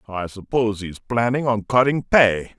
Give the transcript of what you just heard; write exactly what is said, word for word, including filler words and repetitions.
I suppose he's planning on cutting pay.